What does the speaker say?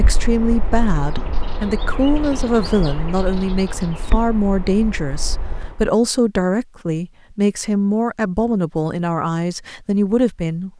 extremely bad, and the coolness of a villain not only makes him far more dangerous, but also directly makes him more abominable in our eyes than he would have been